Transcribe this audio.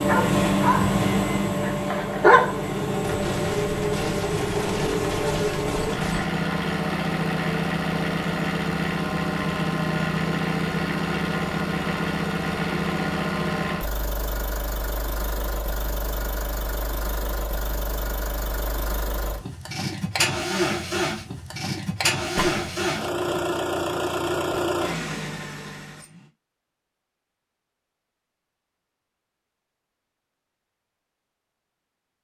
(no speech)